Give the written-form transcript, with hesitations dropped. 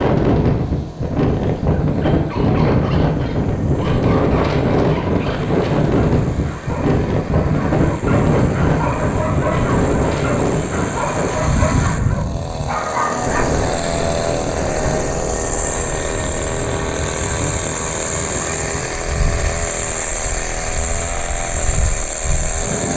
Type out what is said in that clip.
(no speech)